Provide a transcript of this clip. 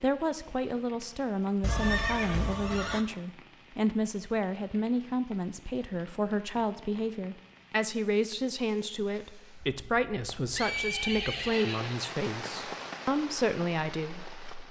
There was quite a little stir among the summer colony over the adventure, and Mrs. Ware had many compliments paid her for her child's behavior. As he raised his hands to it, its brightness was such as to make a flame on his face. Certainly I do.